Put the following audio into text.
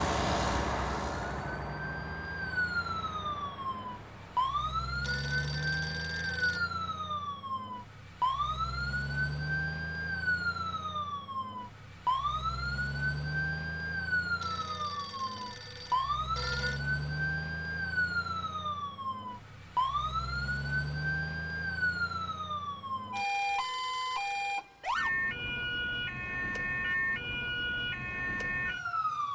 (no speech)